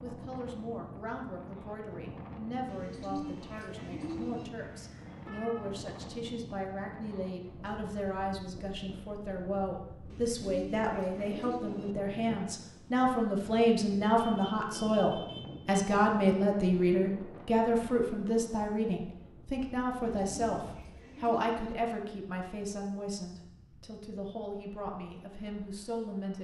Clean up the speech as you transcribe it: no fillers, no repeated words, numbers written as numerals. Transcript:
with colors more, groundwork, embroidery. Never in cloth the Tartars made, nor Turks, nor were such tissues by Arachne laid. Out of their eyes was gushing forth their woe. This way, that way, they helped them with their hands, now from the flames and now from the hot soil. As God may let thee, reader, gather fruit from this thy reading. Think now for thyself, how I could ever keep my face unmoistened, till to the hole he brought me of him who so lamented